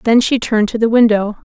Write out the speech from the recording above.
Then she turned to the window.